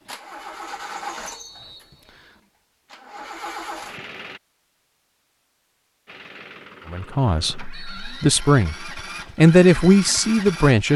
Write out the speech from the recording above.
Cause, the spring, and that if we see the branches